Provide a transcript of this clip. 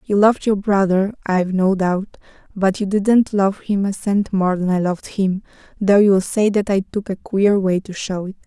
You loved your brother, I've no doubt, but you didn't love him a cent more than I loved him, though you will say that I took a queer way to show it.